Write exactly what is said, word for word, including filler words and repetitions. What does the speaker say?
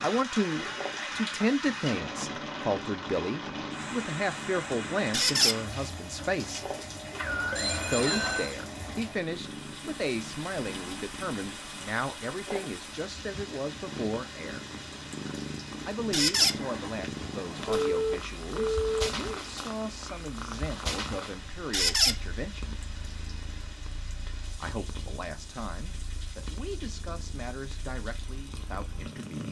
I want to... to tend to things, faltered Billy, with a half-fearful glance into her husband's face. So there, he finished, with a smilingly determined, now everything is just as it was before air. I believe, toward the last of those audio visuals, you saw some examples of Imperial intervention. I hope for the last time that we discuss matters directly without intervening.